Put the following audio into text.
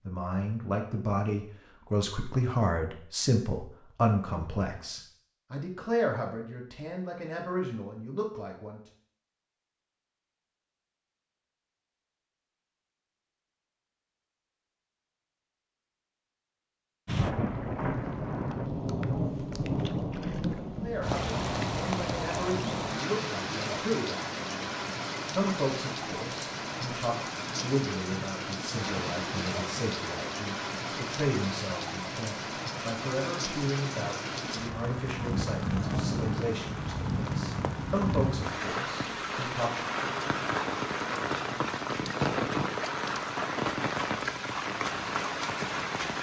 The mind, like the body, grows quickly hard, simple, uncomplex. I declare, Hubbard, you're tanned like an aboriginal, and you look like one too. Some folks, of course, can talk glibly about the simple life and the safe life and betray themselves in camp by forever peering about for the artificial excitements of civilization to take place. Some folks, of course, can talk.